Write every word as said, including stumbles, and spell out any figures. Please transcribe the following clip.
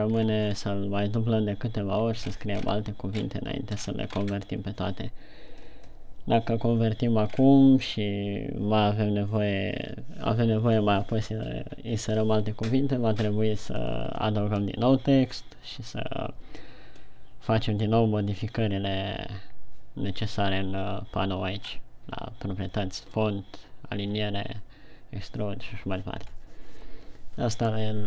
Rămâne să-l mai dublăm de câteva ori, să scriem alte cuvinte înainte să le convertim pe toate. Dacă convertim acum și mai avem nevoie, avem nevoie mai apoi să inserăm alte cuvinte, va trebui să adăugăm din nou text și să facem din nou modificările necesare în panou aici, la proprietăți, font, aliniere, extrude și așa mai departe. Asta e